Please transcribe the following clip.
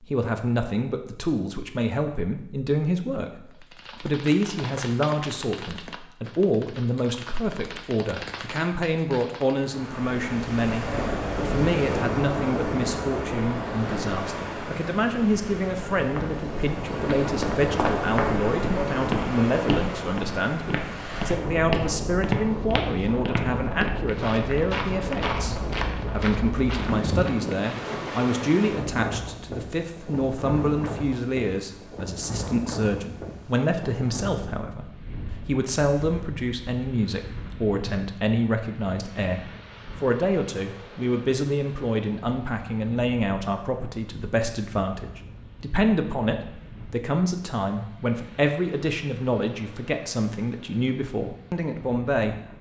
he will have nothing but the tools which may help him in doing his work. But of these he has a large assortment, and all in the most perfect order. The campaign brought honours and promotion to many, but for me it had nothing but misfortune and disaster. I could imagine he's giving a friend a little pinch of the latest vegetable alkaloid, not out of malevolence, you understand, but simply out of a spirit of inquiry in order to have an accurate idea of the effects. Having completed my studies there, I was duly attached to the 5th Northumberland Fusiliers as assistant surgeon. When left to himself, however, he would seldom produce any music or attempt any recognised air. For a day or two, we were busily employed in unpacking and laying out our property to the best advantage. Depend upon it, there comes a time when for every addition of knowledge you forget something that you knew before. Landing at Bombay,